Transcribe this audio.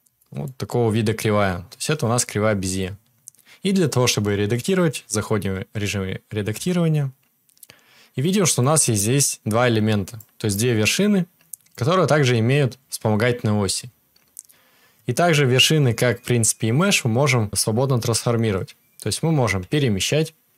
Вот такого вида кривая. То есть это у нас кривая Безье. И для того, чтобы редактировать, заходим в режим редактирования. И видим, что у нас есть здесь два элемента. То есть две вершины, которые также имеют вспомогательные оси. И также вершины, как в принципе и Mesh, мы можем свободно трансформировать. То есть мы можем перемещать